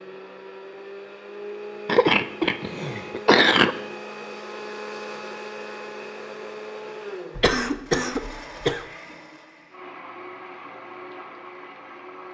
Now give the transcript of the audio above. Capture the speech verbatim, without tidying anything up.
(no speech)